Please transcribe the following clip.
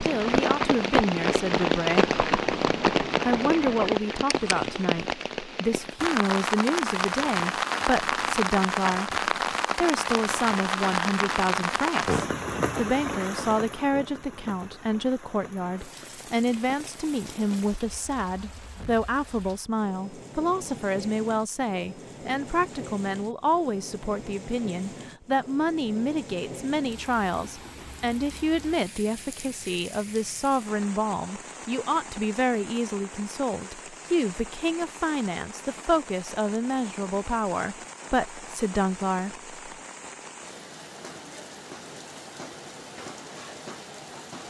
Still, he ought to have been here, said Debray. I wonder what will be talked about tonight. This funeral is the news of the day. But, said Danglars, there is still a sum of 100,000 francs. The banker saw the carriage of the Count enter the courtyard, and advanced to meet him with a sad, though affable smile. Philosophers may well say, and practical men will always support the opinion, that money mitigates many trials, and if you admit the efficacy of this sovereign balm, you ought to be very easily consoled. You, the king of finance, the focus of immeasurable power. But, said Danglars,